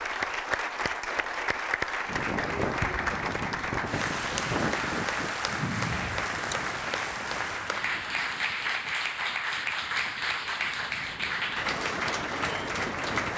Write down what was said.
(no speech)